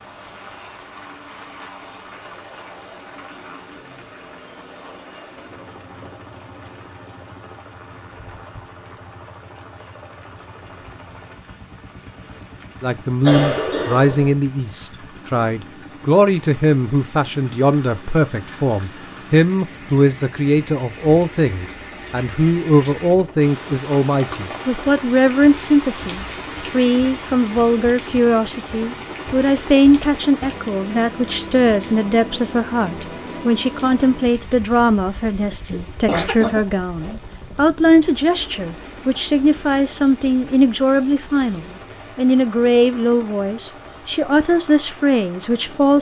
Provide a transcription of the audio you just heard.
Like the moon rising in the east, cried, "Glory to him who fashioned yonder perfect form, him who is the creator of all things, and who over all things is almighty." With what reverent sympathy, free from vulgar curiosity, would I fain catch an echo of that which stirs in the depths of her heart when she contemplates the drama of her destiny, texture of her gown, outlines a gesture which signifies something inexorably final, and in a grave, low voice she utters this phrase which falls